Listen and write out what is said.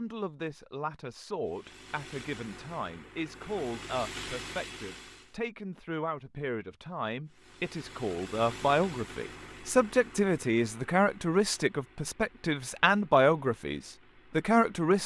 handle of this latter sort at a given time is called a perspective. Taken throughout a period of time, it is called a biography. Subjectivity is the characteristic of perspectives and biographies. The characteristic